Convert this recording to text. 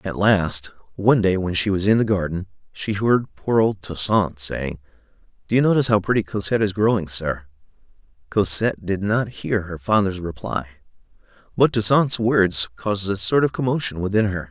At last, one day when she was in the garden, she heard poor old Toussaint saying, "Do you notice how pretty Cosette is growing, sir?" Cosette did not hear her father's reply, but Toussaint's words caused a sort of commotion within her.